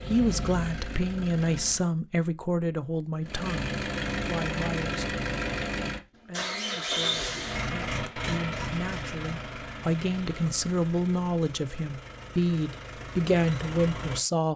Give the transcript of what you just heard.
He was glad to pay me a nice sum every quarter to hold my tongue while buyers and naturally I gained a considerable knowledge of him. Bede began to whimper softly.